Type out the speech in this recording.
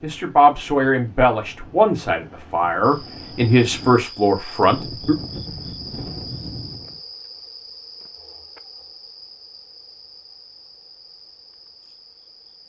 Mr. Bob Sawyer embellished one side of the fire in his first-floor front.